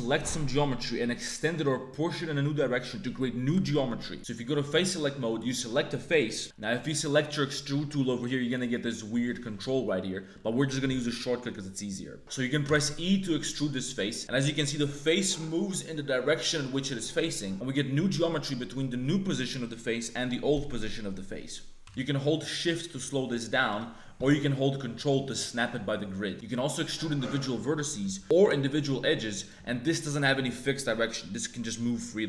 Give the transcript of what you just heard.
select some geometry and extend it or push it in a new direction to create new geometry. So if you go to face select mode, you select a face. Now if you select your extrude tool over here, you're gonna get this weird control right here, but we're just gonna use a shortcut because it's easier. So you can press E to extrude this face, and as you can see, the face moves in the direction in which it is facing, and we get new geometry between the new position of the face and the old position of the face. You can hold shift to slow this down, or you can hold control to snap it by the grid. You can also extrude individual vertices or individual edges, and this doesn't have any fixed direction. This can just move freely.